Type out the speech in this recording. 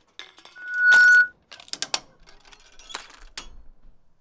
(no speech)